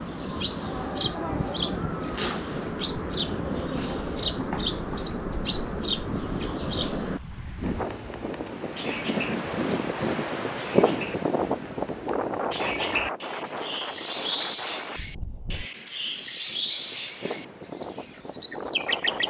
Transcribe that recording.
(no speech)